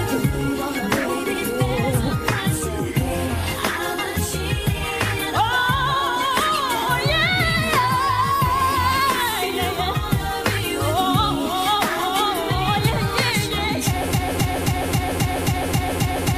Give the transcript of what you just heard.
(no speech)